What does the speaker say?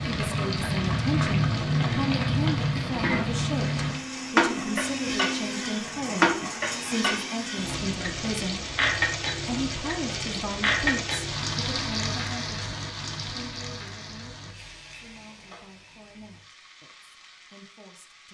escaped some attention when it came to the flag of the ship, which had considerably changed in color since his entrance into the prison, and he polished his bonnet boots with the color of a handkerchief embroidered with a surmounted by a coronet, enforced